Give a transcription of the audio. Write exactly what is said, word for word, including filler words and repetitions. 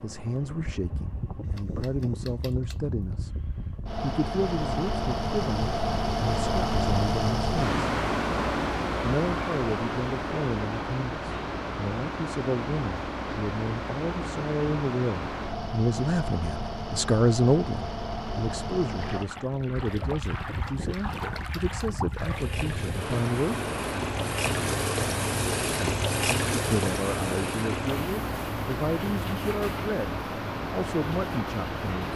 His hands were shaking, and he prided himself on their steadiness. He could feel that his lips were quivering, and the sweat was running down his face. Melancholia began to flow in the canvas, and the likeness of a woman who had known all the sorrow in the world, and was laughing at it. The scar is an old one, an exposure to the strong light of the desert, would you say, with excessive application to fine work? We could have our eyes in this desert, and by these we get our bread, also mutton chop things.